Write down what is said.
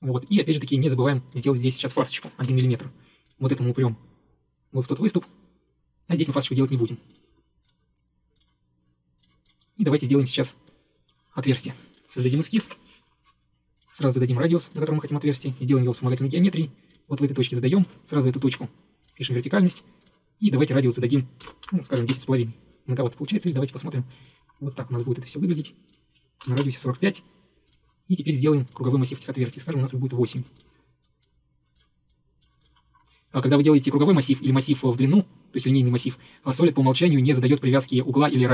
Вот. И опять же таки не забываем сделать здесь сейчас фасочку 1 мм. Вот это мы упрем вот в тот выступ. А здесь мы фасочку делать не будем. И давайте сделаем сейчас отверстие. Создадим эскиз. Сразу зададим радиус, на котором мы хотим отверстие. Сделаем его вспомогательной геометрией. Вот в этой точке задаем. Сразу эту точку пишем вертикальность. И давайте радиус зададим, ну, скажем, 10,5. Многовато получается. Или давайте посмотрим. Вот так у нас будет это все выглядеть. На радиусе 45. И теперь сделаем круговой массив этих отверстий. Скажем, у нас их будет 8. А когда вы делаете круговой массив или массив в длину, то есть линейный массив, Solid по умолчанию не задает привязки угла или радиуса.